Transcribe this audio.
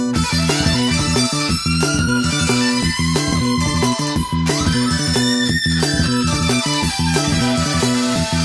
(no speech)